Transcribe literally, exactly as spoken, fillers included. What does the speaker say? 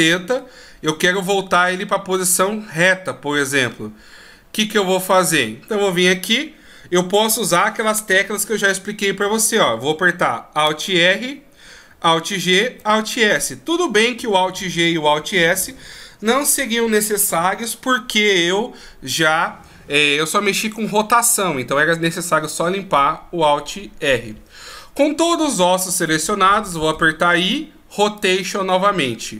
eu quero voltar ele para a posição reta, por exemplo. O que, que eu vou fazer? Então eu vou vir aqui, eu posso usar aquelas teclas que eu já expliquei para você, ó. Vou apertar Alt R, Alt G, Alt S. Tudo bem que o Alt G e o Alt S não seriam necessários porque eu já é, eu só mexi com rotação, então era necessário só limpar o Alt R. Com todos os ossos selecionados, vou apertar I, Rotation novamente.